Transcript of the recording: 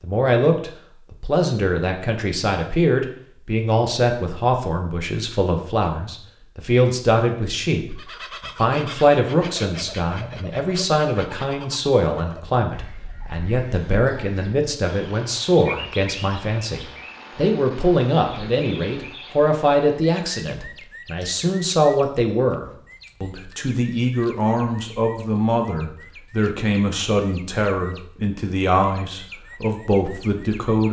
The more I looked, the pleasanter that countryside appeared, being all set with hawthorn bushes full of flowers, the fields dotted with sheep, a fine flight of rooks in the sky, and every sign of a kind soil and climate, and yet the barrack in the midst of it went sore against my fancy. They were pulling up, at any rate, horrified at the accident, and I soon saw what they were. To the eager arms of the mother, there came a sudden terror into the eyes of both the Dakotas.